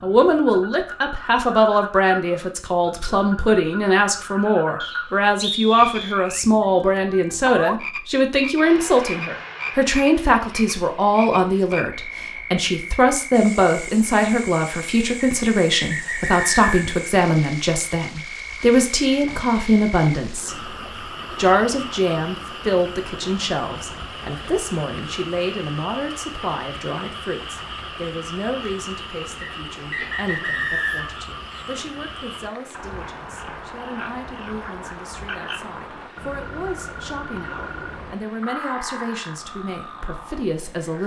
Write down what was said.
A woman will lick up half a bottle of brandy if it's called plum pudding and ask for more, whereas if you offered her a small brandy and soda, she would think you were insulting her. Her trained faculties were all on the alert, and she thrust them both inside her glove for future consideration without stopping to examine them just then. There was tea and coffee in abundance. Jars of jam filled the kitchen shelves, and this morning she laid in a moderate supply of dried fruits. There was no reason to face the future with anything but fortitude. Though she worked with zealous diligence, she had an eye to the movements in the street outside, for it was shopping hour, and there were many observations to be made, perfidious as a